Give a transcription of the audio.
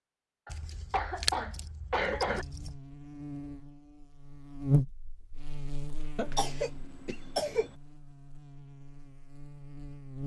(no speech)